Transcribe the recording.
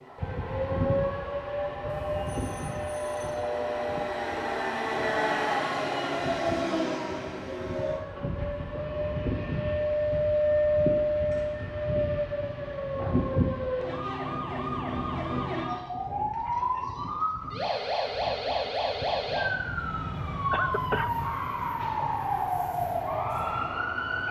(no speech)